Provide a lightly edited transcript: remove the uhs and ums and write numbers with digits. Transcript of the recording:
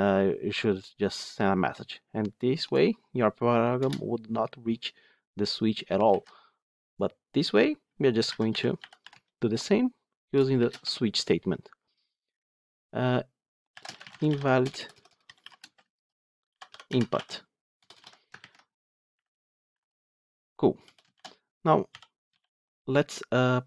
you should just send a message, and this way your program would not reach the switch at all. But this way we are just going to do the same using the switch statement. Invalid input. Cool. Now let's